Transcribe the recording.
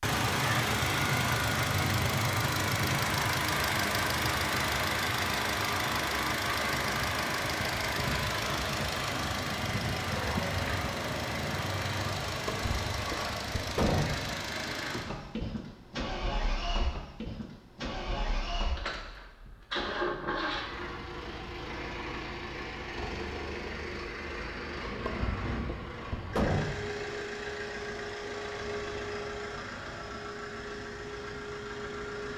(no speech)